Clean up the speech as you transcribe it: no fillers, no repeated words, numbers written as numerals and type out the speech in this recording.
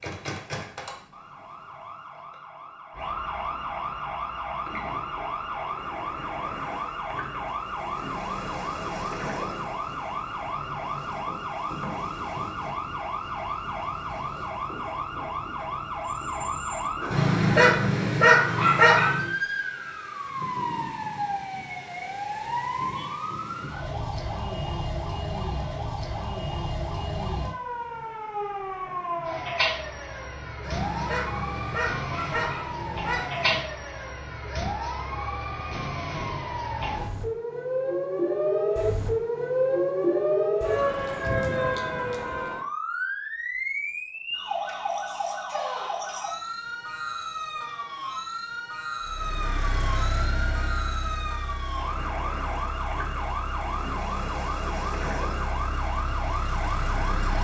(no speech)